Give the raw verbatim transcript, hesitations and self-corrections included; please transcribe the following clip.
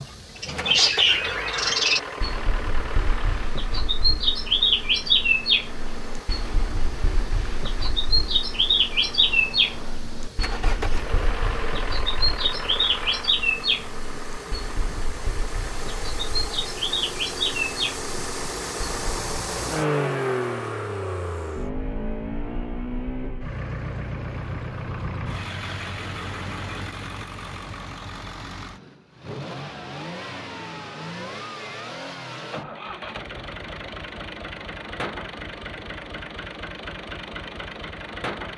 (no speech)